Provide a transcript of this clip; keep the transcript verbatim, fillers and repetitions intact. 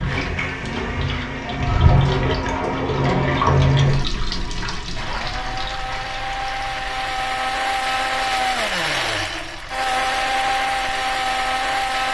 (no speech)